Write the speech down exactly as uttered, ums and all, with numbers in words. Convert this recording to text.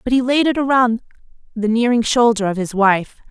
but he laid it around the nearing shoulder of his wife,